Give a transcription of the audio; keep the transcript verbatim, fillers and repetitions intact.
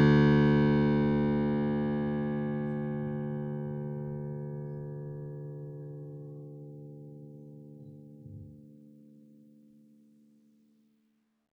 (no speech)